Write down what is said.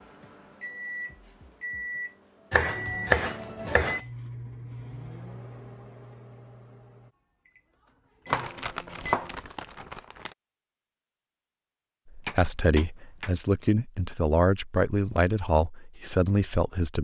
asked Teddy, as looking into the large, brightly lighted hall, he suddenly felt his